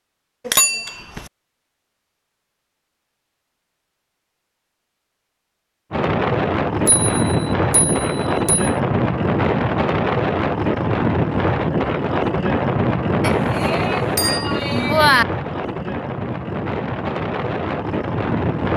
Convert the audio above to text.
(no speech)